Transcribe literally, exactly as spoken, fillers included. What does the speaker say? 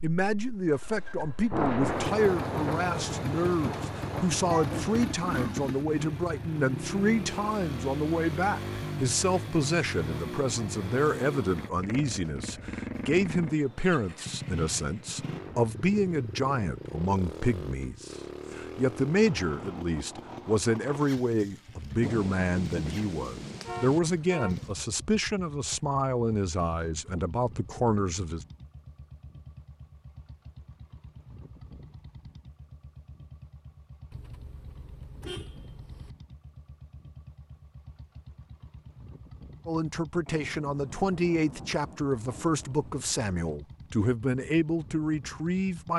Imagine the effect on people with tired, harassed nerves who saw it three times on the way to Brighton and three times on the way back. His self-possession in the presence of their evident uneasiness gave him the appearance, in a sense, of being a giant among pygmies. Yet the Major, at least, was in every way a bigger man than he was. There was again a suspicion of a smile in his eyes and about the corners of his interpretation on the twenty-eighth chapter of the first book of Samuel, to have been able to retrieve my